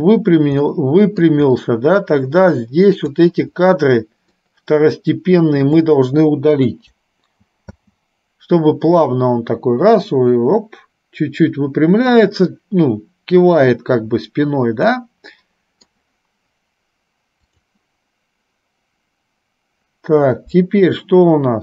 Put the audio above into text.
выпрямился, да, тогда здесь вот эти кадры второстепенные мы должны удалить. Чтобы плавно он такой раз, оп, чуть-чуть выпрямляется, ну, кивает как бы спиной, да. Так, теперь что у нас?